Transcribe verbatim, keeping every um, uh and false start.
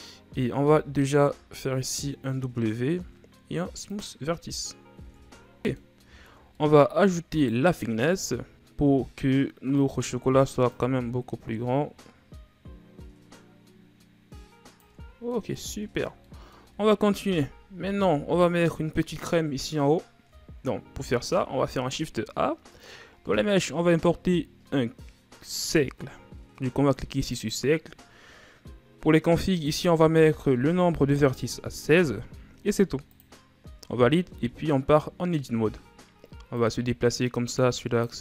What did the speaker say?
Et on va déjà faire ici un W et un smooth vertex. Et on va ajouter la thickness pour que notre chocolat soit quand même beaucoup plus grand. Ok, super. On va continuer. Maintenant, on va mettre une petite crème ici en haut. Donc, pour faire ça, on va faire un Shift A. Dans la mèche, on va importer un cercle. Donc, on va cliquer ici sur cercle. Pour les configs, ici, on va mettre le nombre de vertices à seize. Et c'est tout. On valide et puis on part en Edit Mode. On va se déplacer comme ça sur l'axe